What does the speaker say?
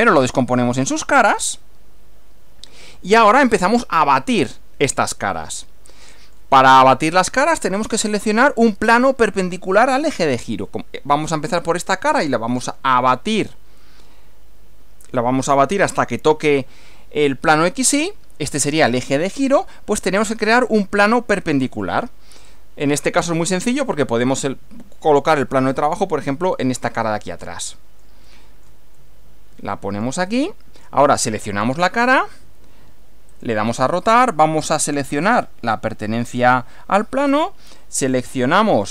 Pero lo descomponemos en sus caras. Y ahora empezamos a batir estas caras. Para abatir las caras tenemos que seleccionar un plano perpendicular al eje de giro. Vamos a empezar por esta cara y la vamos a abatir. La vamos a abatir hasta que toque el plano XY. Este sería el eje de giro. Pues tenemos que crear un plano perpendicular. En este caso es muy sencillo porque podemos colocar el plano de trabajo, por ejemplo, en esta cara de aquí atrás. La ponemos aquí. Ahora seleccionamos la cara. Le damos a rotar, vamos a seleccionar la pertenencia al plano, seleccionamos